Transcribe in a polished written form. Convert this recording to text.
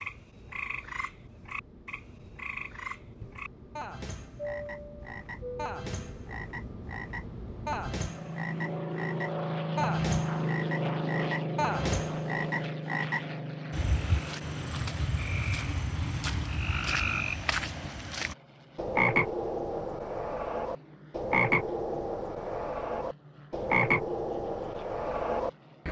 (no speech)